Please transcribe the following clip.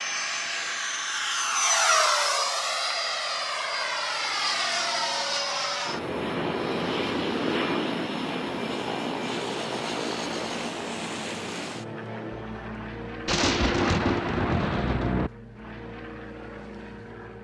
(no speech)